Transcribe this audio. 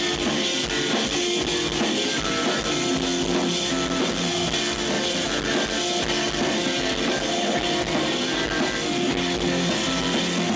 (no speech)